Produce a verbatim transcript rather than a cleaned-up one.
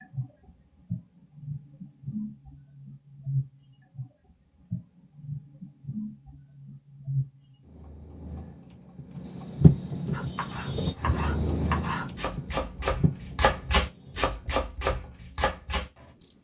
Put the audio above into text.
(no speech)